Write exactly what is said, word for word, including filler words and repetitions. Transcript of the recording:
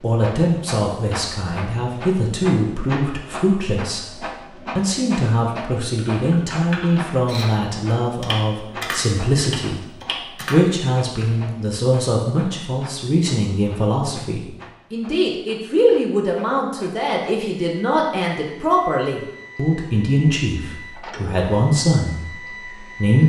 All attempts of this kind have hitherto proved fruitless, and seem to have proceeded entirely from that love of simplicity, which has been the source of much false reasoning in philosophy. Indeed, it really would amount to that if you did not end it properly. Old Indian chief, who had one son, named